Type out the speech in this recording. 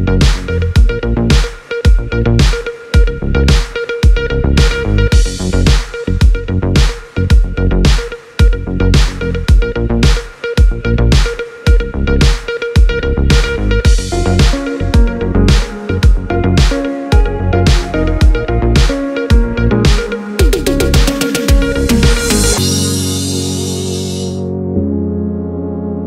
(no speech)